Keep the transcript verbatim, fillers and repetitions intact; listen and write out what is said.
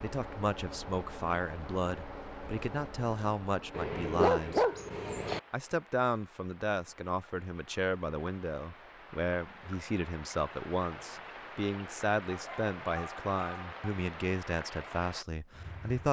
They talked much of smoke, fire, and blood, but he could not tell how much might be lies. I stepped down from the desk and offered him a chair by the window, where he seated himself at once, being sadly spent by his climb, whom he had gazed at steadfastly, and he thought